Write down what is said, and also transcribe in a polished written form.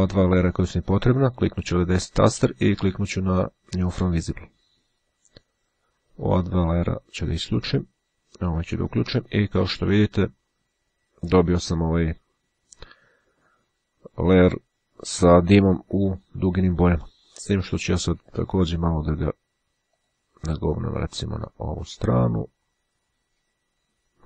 dva lera koja su mi potrebna, kliknut ću desni taster i kliknut ću na New from Visible. Ova dva lera ću da isključim, ovo ću da uključim i kao što vidite dobio sam ovaj layer sa dimom u duginim bojama. S tim što ću ja sad također malo da ga nagovnem recimo na ovu stranu.